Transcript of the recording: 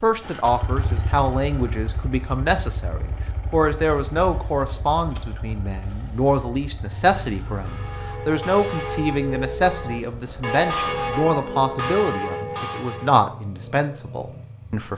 First it offers is how languages could become necessary, for as there was no correspondence between men, nor the least necessity for any, there is no conceiving the necessity of this invention, nor the possibility of it, if it was not indispensable. For